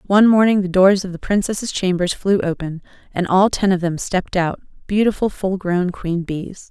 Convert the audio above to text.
One morning the doors of the princess's chambers flew open, and all 10 of them stepped out, beautiful full-grown queen bees.